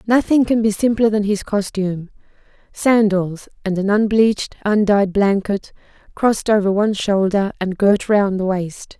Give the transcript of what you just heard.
Nothing can be simpler than his costume. Sandals and an unbleached, undyed blanket crossed over one shoulder and girt round the waist.